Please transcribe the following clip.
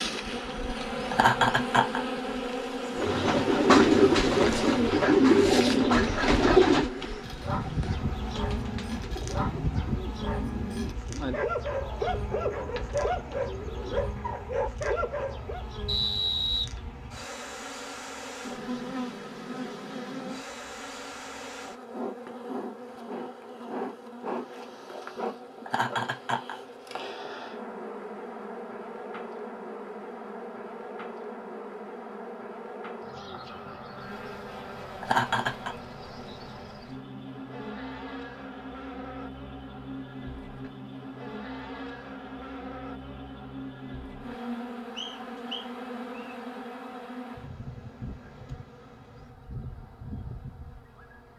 (no speech)